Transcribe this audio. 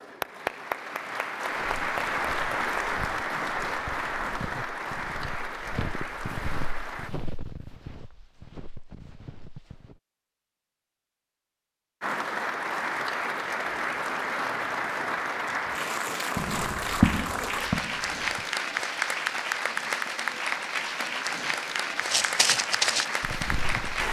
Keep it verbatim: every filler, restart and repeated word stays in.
(no speech)